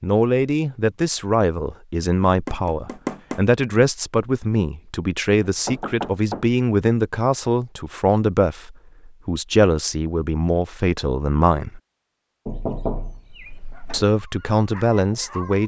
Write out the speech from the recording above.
Know, lady, that this rival is in my power, and that it rests but with me to betray the secret of his being within the castle to Front de Bœuf, whose jealousy will be more fatal than mine. Serve to counterbalance the weight